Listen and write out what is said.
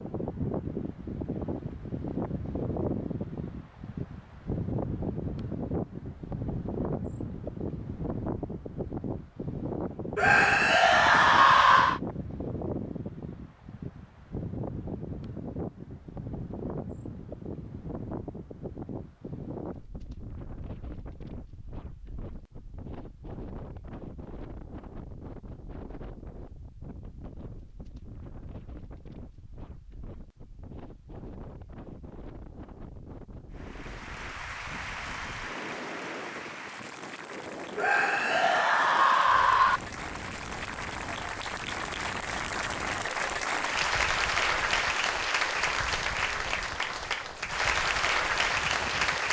(no speech)